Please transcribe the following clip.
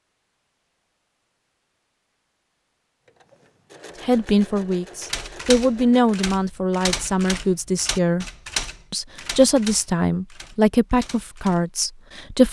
Had been for weeks. There would be no demand for light summer goods this year. Just at this time, like a pack of cards, the